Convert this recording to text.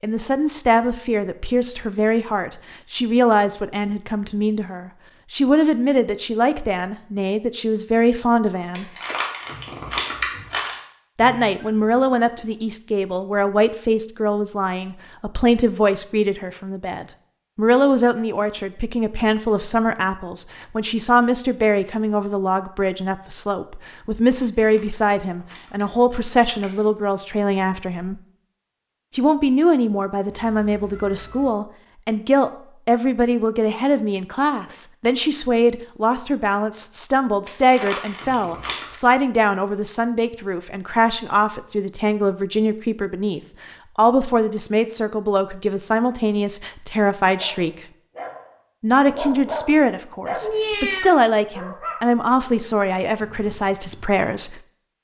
In the sudden stab of fear that pierced her very heart, she realized what Anne had come to mean to her. She would have admitted that she liked Anne, nay, that she was very fond of Anne. That night, when Marilla went up to the east gable, where a white-faced girl was lying, a plaintive voice greeted her from the bed. Marilla was out in the orchard picking a panful of summer apples when she saw Mr. Barry coming over the log bridge and up the slope, with Mrs. Barry beside him and a whole procession of little girls trailing after him. "She won't be new any more by the time I'm able to go to school, and Gil, everybody will get ahead of me in class." Then she swayed, lost her balance, stumbled, staggered, and fell, sliding down over the sun-baked roof and crashing off it through the tangle of Virginia creeper beneath, all before the dismayed circle below could give a simultaneous, terrified shriek. Not a kindred spirit, of course, but still I like him, and I'm awfully sorry I ever criticized his prayers.